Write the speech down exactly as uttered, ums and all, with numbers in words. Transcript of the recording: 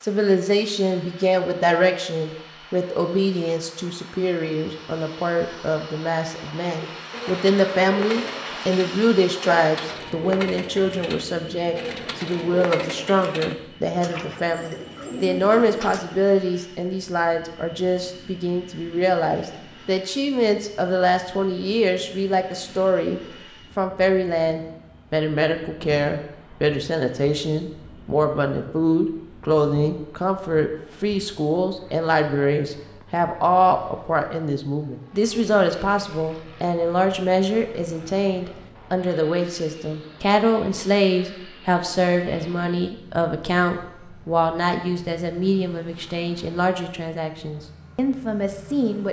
Civilization began with direction, with obedience to superiors on the part of the mass of men. Within the family and the rudest tribes, the women and children were subject to the will of the stronger, the head of the family. The enormous possibilities in these lines are just beginning to be realized. The achievements of the last twenty years read like a story from fairyland: better medical care, better sanitation, more abundant food, clothing, comfort, free schools, and libraries have all a part in this movement. This result is possible, and in large measure is attained under the wage system. Cattle and slaves have served as money of account while not used as a medium of exchange in larger transactions. Infamous scene which